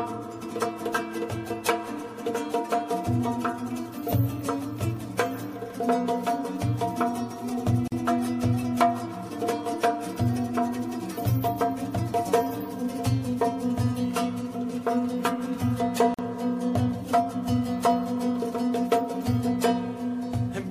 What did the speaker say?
(no speech)